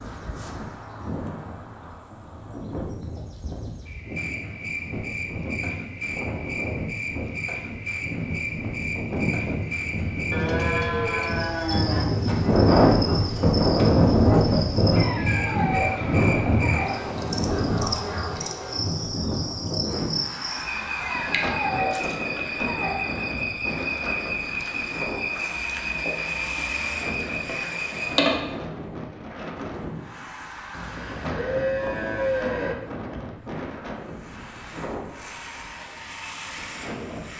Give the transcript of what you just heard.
(no speech)